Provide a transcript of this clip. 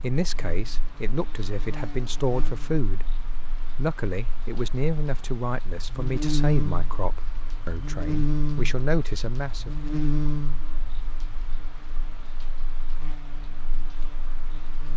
In this case it looked as if it had been stored for food. Luckily it was near enough to ripeness for me to save my crop. Road train, we shall notice a mass of